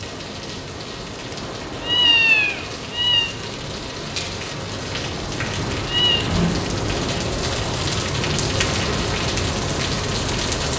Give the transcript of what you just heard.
(no speech)